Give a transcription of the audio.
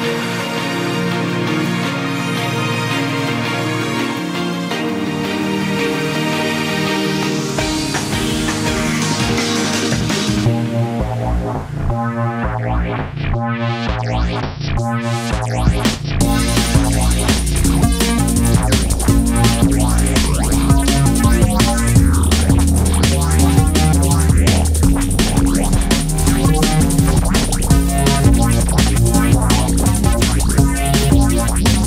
(no speech)